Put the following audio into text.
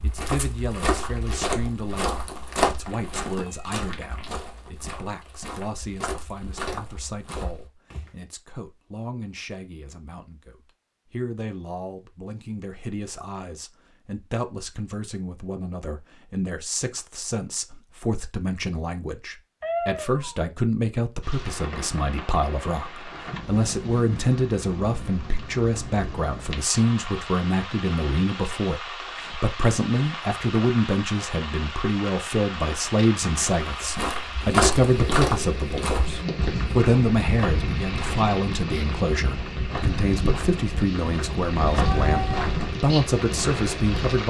Its vivid yellows fairly screamed aloud. Its whites were as eiderdown, its blacks glossy as the finest anthracite coal, and its coat long and shaggy as a mountain goat. Here they lolled, blinking their hideous eyes, and doubtless conversing with one another in their sixth sense, fourth dimension language. At first I couldn't make out the purpose of this mighty pile of rock, unless it were intended as a rough and picturesque background for the scenes which were enacted in the arena before it. But presently, after the wooden benches had been pretty well filled by slaves and Sagoths, I discovered the purpose of the boulders, for then the Mahars began to file into the enclosure. It contains but 53 million square miles of land, the balance of its surface being covered by